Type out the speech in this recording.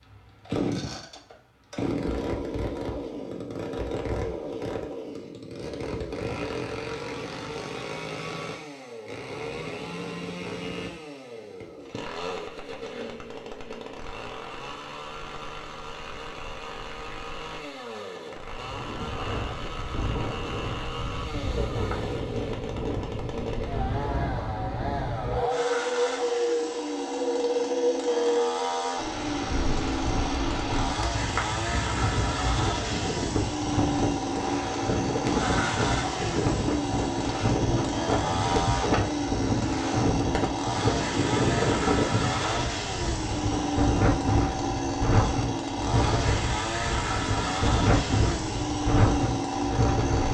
(no speech)